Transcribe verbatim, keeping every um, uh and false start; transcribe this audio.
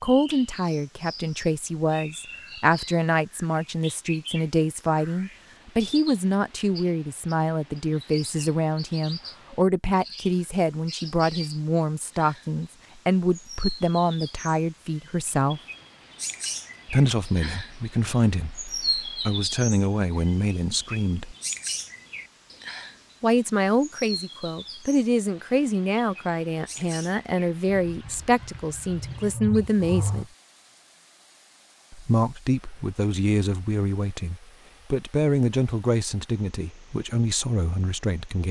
Cold and tired Captain Tracy was, after a night's march in the streets and a day's fighting, but he was not too weary to smile at the dear faces around him, or to pat Kitty's head when she brought his warm stockings and would put them on the tired feet herself. "Hand it off, Malin. We can find him." I was turning away when Malin screamed. "Why, it's my old crazy quilt." "But it isn't crazy now," cried Aunt Hannah, and her very spectacles seemed to glisten with amazement. Marked deep with those years of weary waiting, but bearing the gentle grace and dignity which only sorrow and restraint can give.